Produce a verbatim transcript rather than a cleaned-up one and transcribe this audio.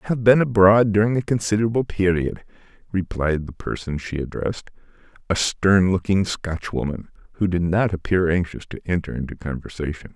"Have been abroad during a considerable period," replied the person she addressed, a stern-looking Scotchwoman, who did not appear anxious to enter into conversation.